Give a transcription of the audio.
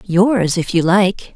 Yours if you like.